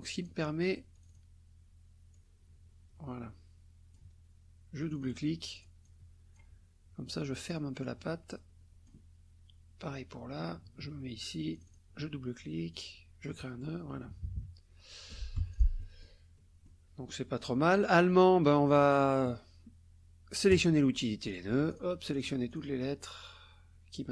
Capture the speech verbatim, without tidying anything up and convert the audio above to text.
Ce qui me permet, voilà, je double-clique, comme ça je ferme un peu la patte. Pareil pour là, je me mets ici, je double-clique, je crée un nœud, voilà. Donc c'est pas trop mal. Allemand, ben on va sélectionner l'outil éditer les nœuds, hop, sélectionner toutes les lettres.